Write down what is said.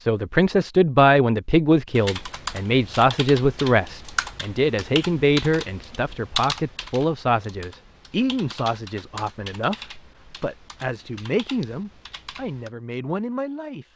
So the princess stood by when the pig was killed, and made sausages with the rest, and did as Hagen bade her, and stuffed her pockets full of sausages. Eating sausages often enough, but as to making them, I never made one in my life.